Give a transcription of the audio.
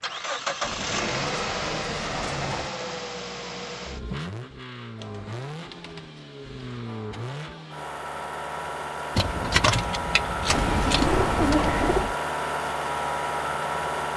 (no speech)